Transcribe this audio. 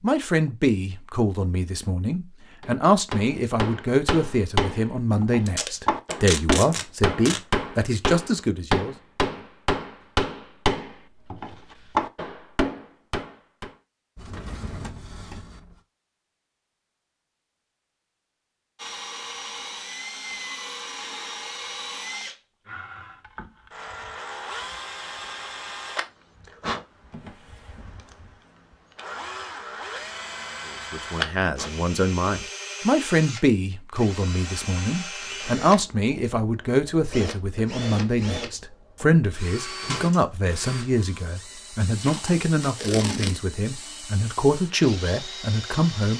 My friend B called on me this morning and asked me if I would go to a theatre with him on Monday next. "There you are," said B. "That is just as good as yours." Which one has in one's own mind. My friend B called on me this morning and asked me if I would go to a theatre with him on Monday next. A friend of his had gone up there some years ago and had not taken enough warm things with him and had caught a chill there and had come home